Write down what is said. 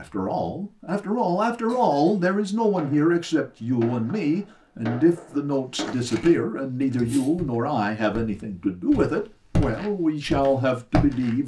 After all, there is no one here except you and me, and if the notes disappear and neither you nor I have anything to do with it, well, we shall have to believe